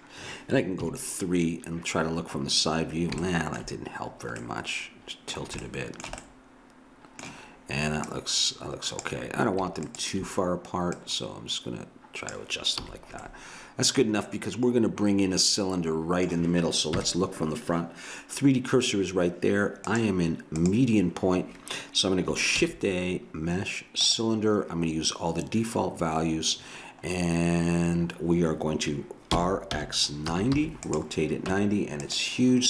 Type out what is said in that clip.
And I can go to 3 and try to look from the side view. Nah, that didn't help very much. Just tilt it a bit. And that looks okay. I don't want them too far apart, so I'm just going to try to adjust them like that. That's good enough because we're going to bring in a cylinder right in the middle. So let's look from the front. 3D cursor is right there. I am in median point. So I'm going to go Shift A, Mesh, Cylinder. I'm going to use all the default values. And we are going to RX 90, rotate it 90, and it's huge.